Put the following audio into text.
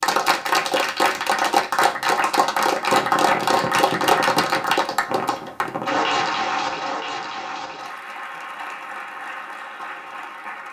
(no speech)